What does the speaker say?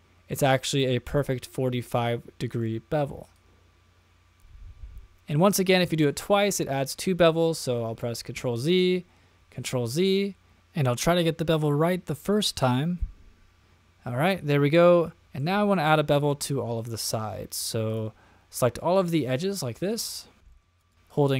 it's actually a perfect 45-degree bevel. And once again, if you do it twice, it adds 2 bevels. So I'll press Control-Z, Control-Z, and I'll try to get the bevel right the first time. All right, there we go. And now I want to add a bevel to all of the sides. So select all of the edges like this, holding